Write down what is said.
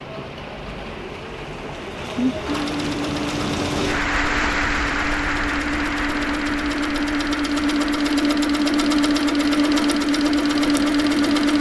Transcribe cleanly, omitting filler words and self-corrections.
(no speech)